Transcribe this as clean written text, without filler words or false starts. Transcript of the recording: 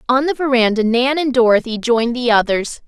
On the veranda, Nan and Dorothy joined the others.